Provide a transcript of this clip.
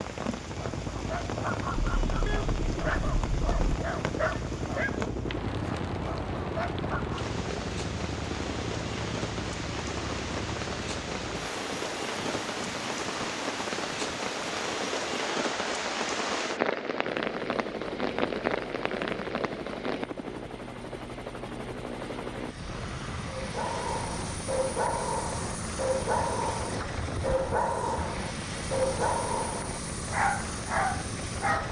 (no speech)